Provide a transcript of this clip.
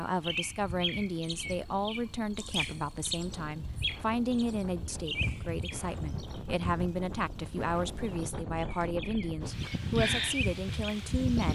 However, discovering Indians, they all returned to camp about the same time, finding it in a state of great excitement, it having been attacked a few hours previously by a party of Indians who had succeeded in killing 2 men